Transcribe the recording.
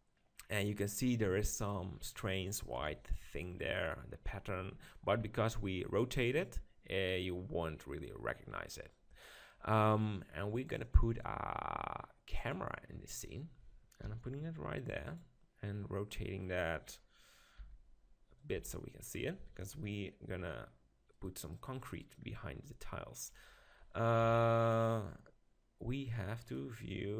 and you can see there is some strange white thing there, the pattern, but because we rotate it, you won't really recognize it. And we're gonna put a camera in this scene, and I'm putting it right there and rotating that a bit so we can see it, because we're gonna put some concrete behind the tiles. We have to view